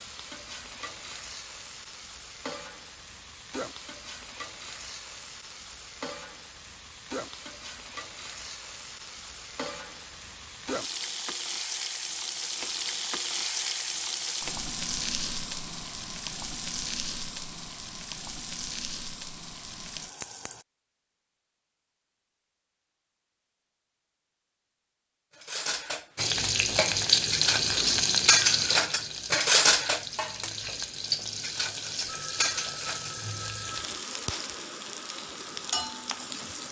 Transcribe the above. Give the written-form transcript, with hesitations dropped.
(no speech)